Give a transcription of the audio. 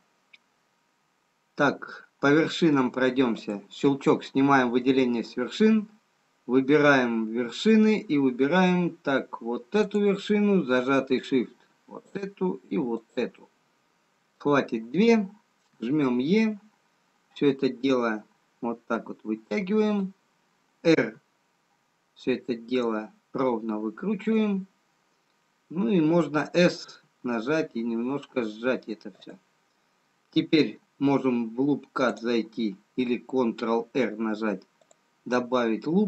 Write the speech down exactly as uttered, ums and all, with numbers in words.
Так, по вершинам пройдемся. Щелчок, снимаем выделение с вершин. Выбираем вершины и выбираем так вот эту вершину, зажатый Shift. Вот эту и вот эту. Хватит две. Жмем Е. Все это дело вот так вот вытягиваем. R. Все это дело ровно выкручиваем. Ну и можно S нажать и немножко сжать это все. Теперь можем в Loop Cut зайти или контрол эр нажать, добавить луп.